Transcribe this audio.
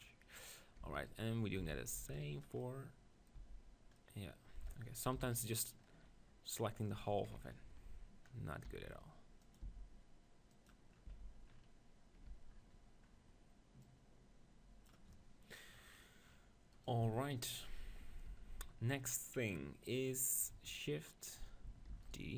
All right, and we're doing that the same for, yeah. Okay, sometimes just selecting the whole of it, not good at all. All right, next thing is Shift D.